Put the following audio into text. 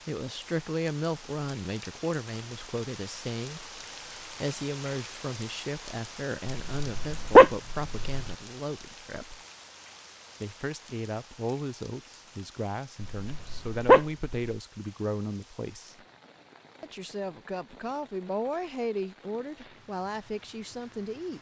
"It was strictly a milk run," Major Quartermain was quoted as saying as he emerged from his shift after an uneventful but propaganda-loaded trip. They first ate up all his oats, his grass and turnips, so that only potatoes could be grown on the place. "Get yourself a cup of coffee, boy," Haight ordered, "while I fix you something to eat.